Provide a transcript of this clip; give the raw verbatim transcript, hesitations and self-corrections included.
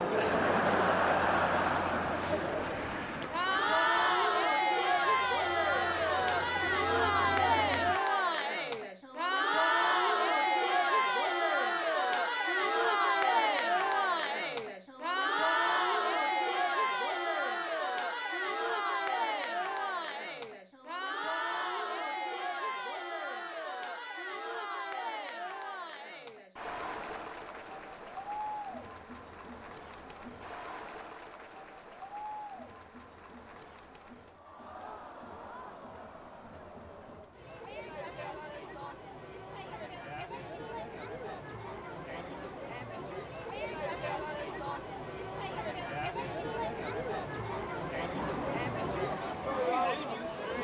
Go, Ralph.